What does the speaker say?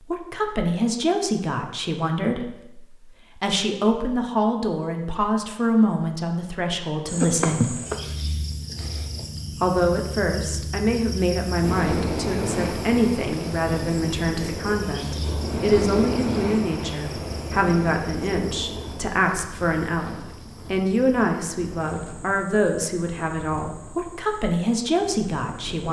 What company has Josie got? She wondered, as she opened the hall door and paused for a moment on the threshold to listen. Although at first I may have made up my mind to accept anything rather than return to the convent, it is only in human nature, having got an inch, to ask for an ell. And you and I, sweet love, are of those who would have it all. What company has Josie got? She wondered.